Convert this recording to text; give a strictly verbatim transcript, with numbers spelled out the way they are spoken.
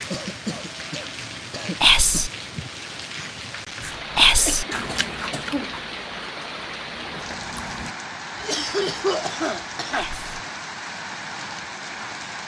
S S